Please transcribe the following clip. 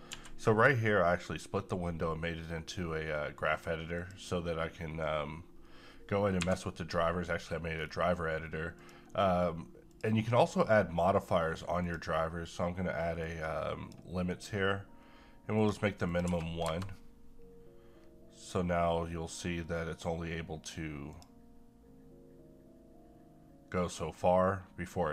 So right here, I actually split the window and made it into a graph editor so that I can go in and mess with the drivers. Actually, I made a driver editor. And you can also add modifiers on your drivers. So I'm going to add a limits here, and we'll just make the minimum 1. So now you'll see that it's only able to go so far before